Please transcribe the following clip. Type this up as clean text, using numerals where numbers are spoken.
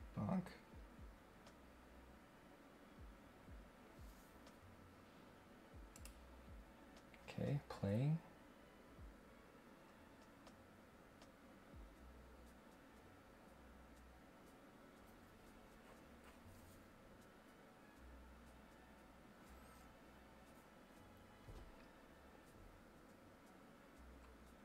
Так. Okay, playing.